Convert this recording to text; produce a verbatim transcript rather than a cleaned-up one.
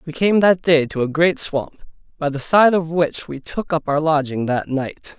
We came that day to a great swamp, by the side of which we took up our lodging that night.